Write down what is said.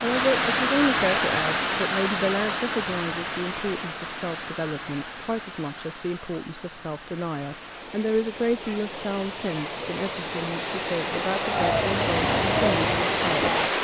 However, it is only fair to add that Lady Ballard recognises the importance of self-development quite as much as the importance of self-denial, and there is a great deal of sound sense in everything which she says about the better and worse condition of others.